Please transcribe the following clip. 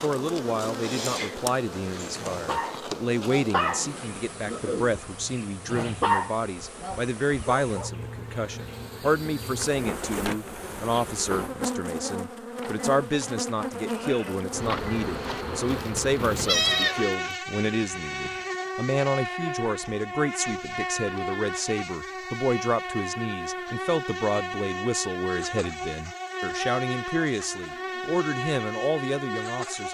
For a little while, they did not reply to the enemy's fire, but lay waiting and seeking to get back the breath which seemed to be driven from their bodies by the very violence of the concussion. Pardon me for saying it to you, an officer, Mr. Mason, but it's our business not to get killed when it's not needed, so we can save ourselves to be killed when it is needed. A man on a huge horse made a great sweep at Dick's head with a red saber. The boy dropped to his knees and felt the broad blade whistle where his head had been. Shouting imperiously, ordered him and all the other young officers